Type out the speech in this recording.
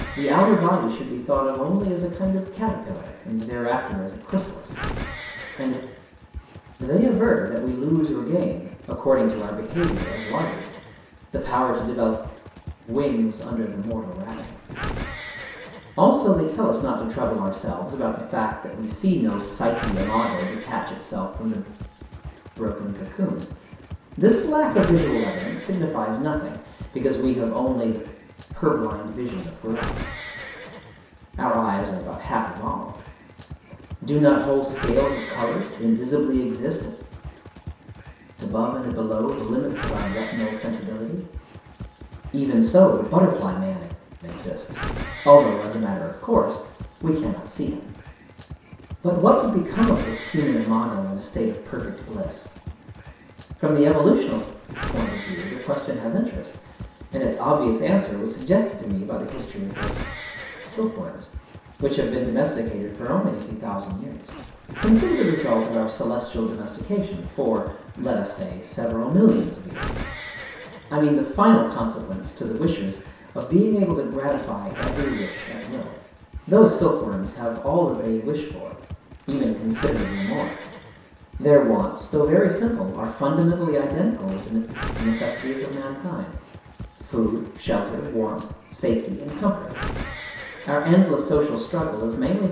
The outer body should be thought of only as a kind of caterpillar, and thereafter as a chrysalis. And they aver that we lose or gain, according to our behavior as larvae, the power to develop wings under the mortal wrapping. Also, they tell us not to trouble ourselves about the fact that we see no psyche imago detach itself from the broken cocoon. This lack of visual evidence signifies nothing, because we have only purblind vision of growth. Our eyes are about half evolved. Do not whole scales of colors invisibly exist above and below the limits of our retinal sensibility? Even so, the butterfly man exists, although, as a matter of course, we cannot see him. But what would become of this human imago in a state of perfect bliss? From the evolutional point of view, the question has interest, and its obvious answer was suggested to me by the history of those silkworms, which have been domesticated for only a few thousand years. Consider the result of our celestial domestication for, let us say, several millions of years. I mean the final consequence to the wishers of being able to gratify every wish at will. Those silkworms have all that they wish for, even considerably more. Their wants, though very simple, are fundamentally identical with the necessities of mankind: food, shelter, warmth, safety, and comfort. Our endless social struggle is mainly